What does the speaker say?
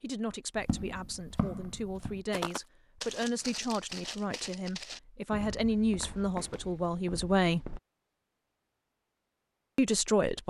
He did not expect to be absent more than 2 or 3 days, but earnestly charged me to write to him if I had any news from the hospital while he was away. You destroy it